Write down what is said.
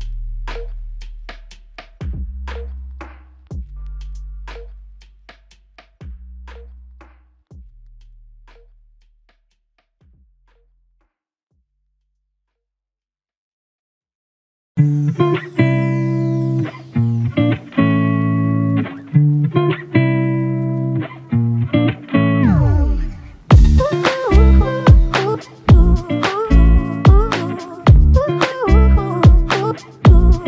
(no speech)